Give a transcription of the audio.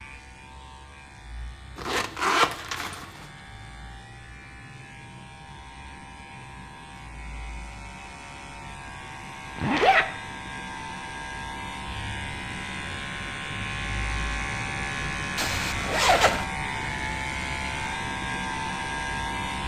(no speech)